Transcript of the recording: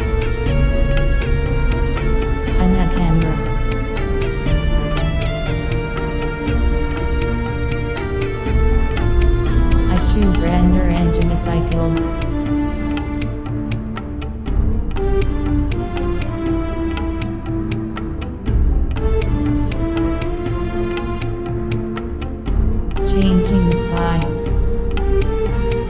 Anerkende. I choose render engine cycles. Changing the sky.